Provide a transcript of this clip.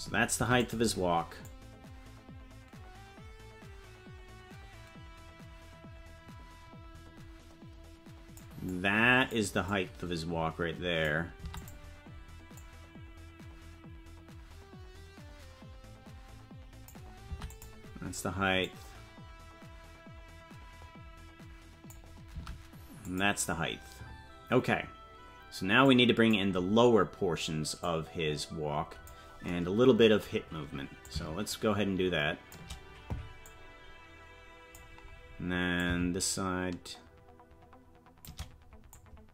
So that's the height of his walk. That is the height of his walk right there. That's the height. And that's the height. Okay. So now we need to bring in the lower portions of his walk and a little bit of hip movement. So let's go ahead and do that. And then this side.